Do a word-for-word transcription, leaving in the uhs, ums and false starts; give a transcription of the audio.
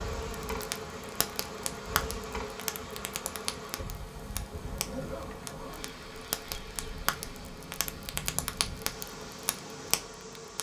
(no speech)